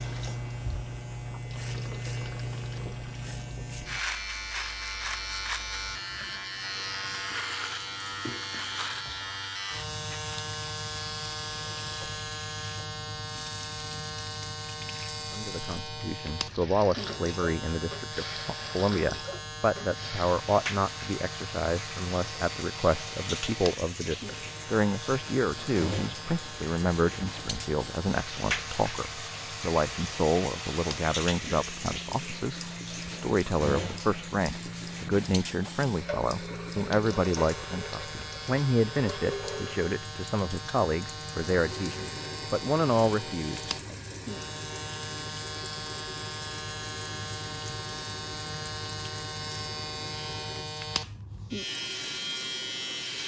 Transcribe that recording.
Under the Constitution, to abolish slavery in the District of Columbia, but that the power ought not to be exercised unless at the request of the people of the district. During the first year or two, he was principally remembered in Springfield as an excellent talker. The life and soul of the little gathering throughout the county offices, a storyteller of the first rank, a good-natured, friendly fellow, whom everybody liked and trusted. When he had finished it, he showed it to some of his colleagues for their adhesion, but one and all refused.